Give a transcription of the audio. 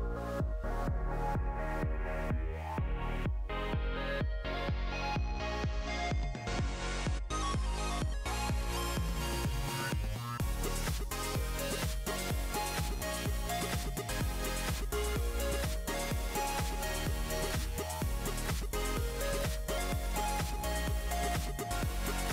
(no speech)